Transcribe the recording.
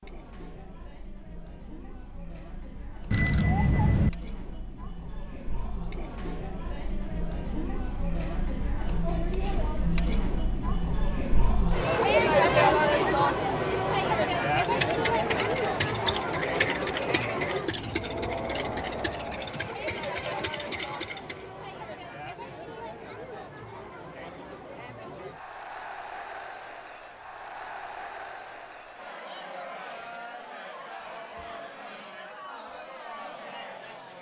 (no speech)